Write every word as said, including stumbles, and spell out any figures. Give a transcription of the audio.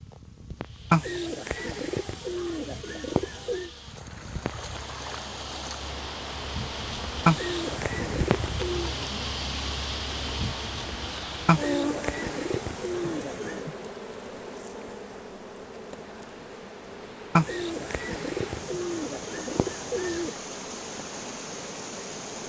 (no speech)